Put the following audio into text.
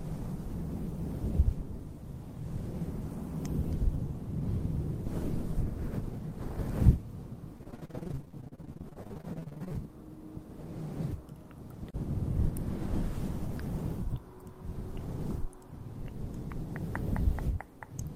(no speech)